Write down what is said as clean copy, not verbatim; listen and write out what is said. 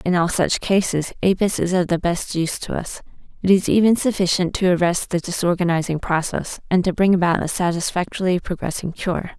In all such cases, APIS is of the best use to us. It is even sufficient to arrest the disorganizing process and to bring about a satisfactorily progressing cure.